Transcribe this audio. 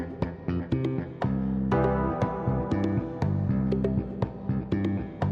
(no speech)